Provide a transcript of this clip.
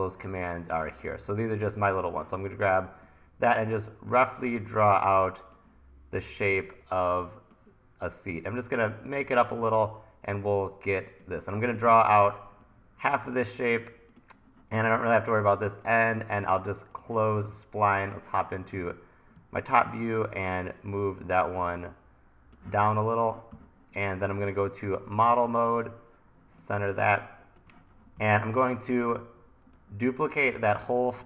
those commands are here. So these are just my little ones. So I'm going to grab that and just roughly draw out the shape of a seat. I'm just going to make it up a little and we'll get this. I'm going to draw out half of this shape, and I don't really have to worry about this end, and I'll just close spline. Let's hop into my top view and move that one down a little, and then I'm going to go to model mode, center that, and I'm going to duplicate that whole